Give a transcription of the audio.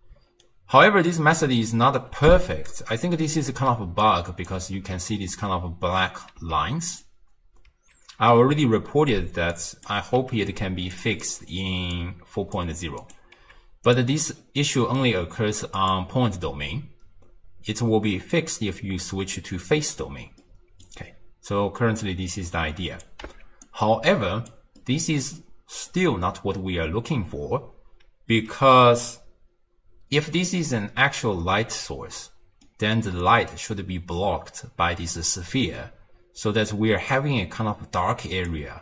However, this method is not perfect. I think this is a kind of a bug because you can see these kind of black lines. I already reported that I hope it can be fixed in 4.0. But this issue only occurs on point domain. It will be fixed if you switch to face domain. Okay, so currently this is the idea. However, this is still not what we are looking for, because if this is an actual light source, then the light should be blocked by this sphere, so that we are having a kind of dark area